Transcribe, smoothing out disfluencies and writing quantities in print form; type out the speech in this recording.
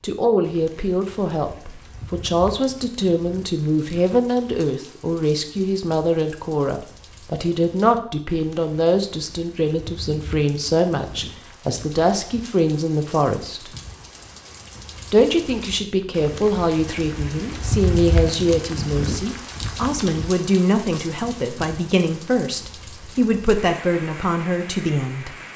To all he appealed for help, for Charles was determined to move heaven and earth or rescue his mother and Cora, but he did not depend on those distant relatives and friends so much as the dusky friends in the forest. "Don't you think you should be careful how you threaten him, seeing he has you at his mercy?" "Osmond would do nothing to help it by beginning first. He would put that burden upon her to the end."